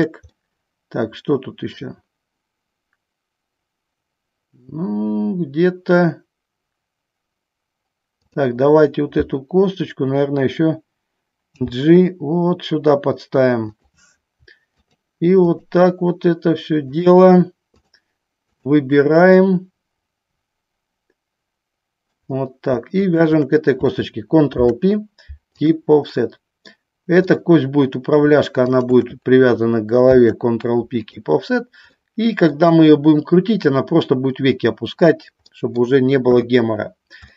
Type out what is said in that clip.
Так, что тут еще? Ну, где-то... Так, давайте вот эту косточку, наверное, еще G вот сюда подставим. И вот так вот это все дело выбираем. Вот так. И вяжем к этой косточке. Ctrl-P, тип Offset. Эта кость будет управляшка, она будет привязана к голове. Ctrl-P, Keep Offset. И когда мы ее будем крутить, она просто будет веки опускать, чтобы уже не было гемора.